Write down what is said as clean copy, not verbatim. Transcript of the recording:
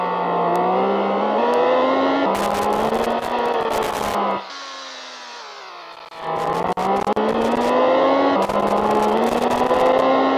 (no speech)